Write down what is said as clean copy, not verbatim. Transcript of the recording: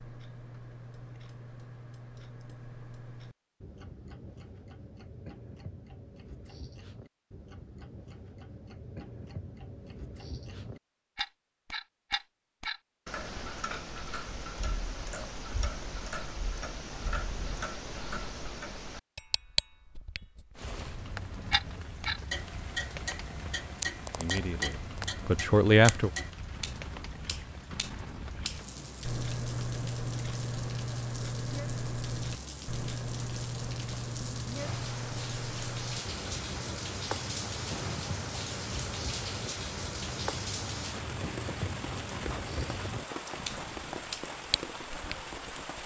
Immediately, but shortly after.